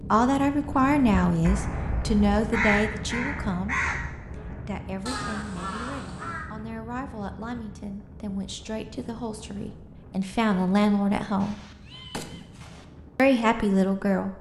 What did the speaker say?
All that I require now is to know the day that you will come, that everything may be ready. On their arrival at Lymington, they went straight to the hostelry and found the landlord at home. Very happy little girl.